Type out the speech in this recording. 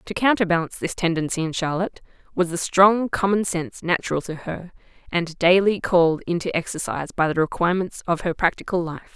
To counterbalance this tendency in Charlotte was the strong common sense natural to her and daily called into exercise by the requirements of her practical life.